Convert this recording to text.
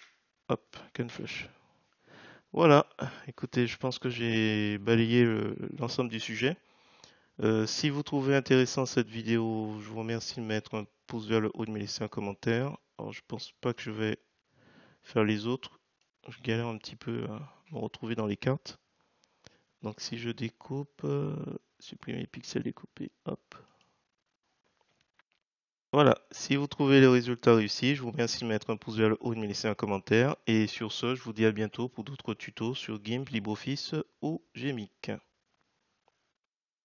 Hop, Gunflush. Voilà, écoutez, je pense que j'ai balayé l'ensemble du sujet. Si vous trouvez intéressant cette vidéo, je vous remercie de mettre un pouce vers le haut, de me laisser un commentaire. Alors, je pense pas que je vais faire les autres. Je galère un petit peu à me retrouver dans les cartes. Donc si je découpe, supprimer les pixels découpés, hop. Voilà, si vous trouvez le résultat réussi, je vous remercie de mettre un pouce vers le haut, de me laisser un commentaire. Et sur ce, je vous dis à bientôt pour d'autres tutos sur GIMP, LibreOffice ou GMIC.